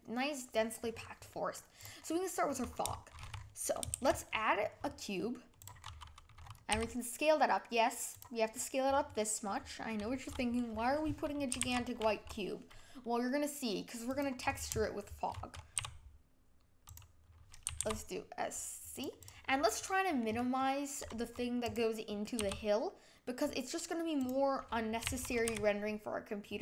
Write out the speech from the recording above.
nice densely packed forest. So we can start with our fog. So let's add a cube. And we can scale that up. Yes, we have to scale it up this much. I know what you're thinking. Why are we putting a gigantic white cube? Well, you're going to see, because we're going to texture it with fog. Let's do SC. And let's try to minimize the thing that goes into the hill, because it's just going to be more unnecessary rendering for our computer.